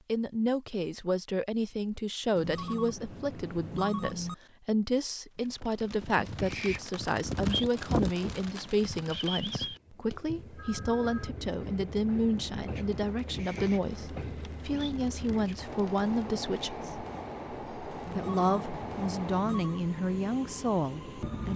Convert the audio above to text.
In no case was there anything to show that he was afflicted with blindness, and this in spite of the fact that he exercised undue economy in the spacing of lines. Quickly he stole on tiptoe in the dim moonshine in the direction of the noise, feeling as he went for one of the switches that love was dawning in her young soul, and